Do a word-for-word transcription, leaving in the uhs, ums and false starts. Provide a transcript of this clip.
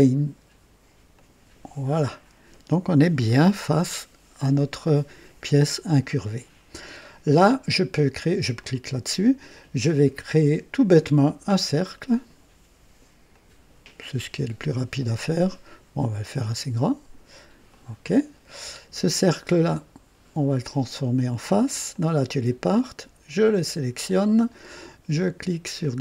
Voilà. Donc on est bien face à notre pièce incurvée. Là, je peux créer, je clique là-dessus, je vais créer tout bêtement un cercle. C'est ce qui est le plus rapide à faire. Bon, on va le faire assez grand. Ok. Ce cercle-là, on va le transformer en face. Dans l'atelier Part, je le sélectionne, je clique sur